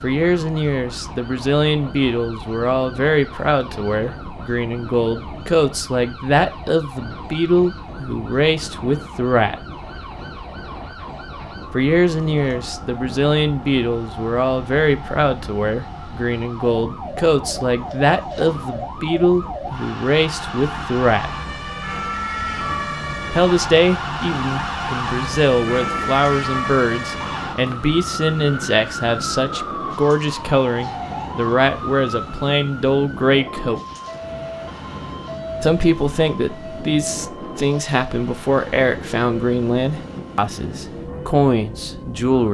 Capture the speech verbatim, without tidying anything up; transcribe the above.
For years and years, the Brazilian Beatles were all very proud to wear green and gold coats like that of the beetle who raced with the rat. For years and years, the Brazilian Beatles were all very proud to wear green and gold coats like that of the beetle who raced with the rat. Till this day, even in Brazil, where the flowers and birds and beasts and insects have such gorgeous coloring, the rat wears a plain, dull gray coat. Some people think that these things happened before Eric found Greenland. Glasses, coins, jewelry.